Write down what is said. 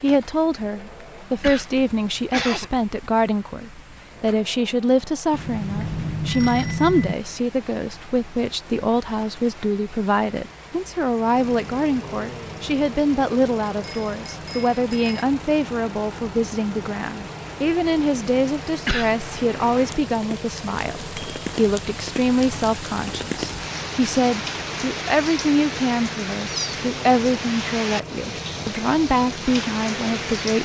He had told her, the first evening she ever spent at Gardencourt, that if she should live to suffer enough, she might some day see the ghost with which the old house was duly provided. Since her arrival at Gardencourt she had been but little out of doors, the weather being unfavorable for visiting the ground. Even in his days of distress he had always begun with a smile. He looked extremely self-conscious. He said, "Do everything you can for her. Do everything she'll let you." Drawn back behind one of the great